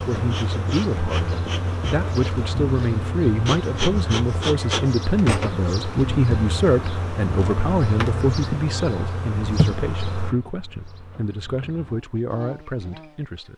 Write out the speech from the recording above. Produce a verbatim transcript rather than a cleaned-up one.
what he should subdue a part of it. That which would still remain free might oppose him with forces independent of those which he had usurped, and overpower him before he could be settled in his usurpation. True question, in the discussion of which we are at present interested.